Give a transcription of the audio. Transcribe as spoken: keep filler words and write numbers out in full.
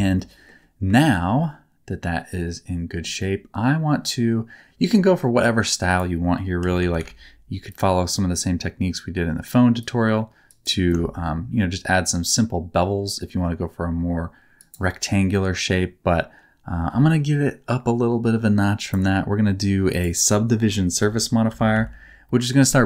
And now that that is in good shape, I want to, you can go for whatever style you want here, really. Like you could follow some of the same techniques we did in the phone tutorial to, um, you know, just add some simple bevels if you want to go for a more rectangular shape. But uh, I'm going to give it up a little bit of a notch from that. We're going to do a subdivision surface modifier, which is going to start